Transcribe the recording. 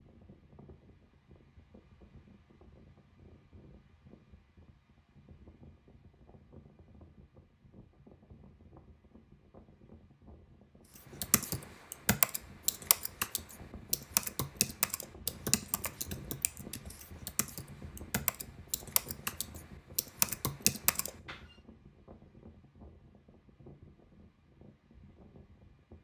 (no speech)